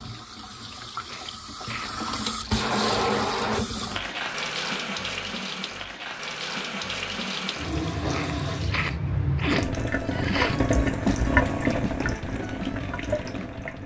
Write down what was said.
(no speech)